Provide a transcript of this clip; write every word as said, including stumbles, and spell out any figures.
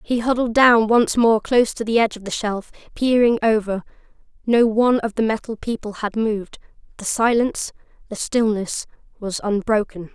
He huddled down once more close to the edge of the shelf, peering over. No one of the metal people had moved. The silence, the stillness, was unbroken.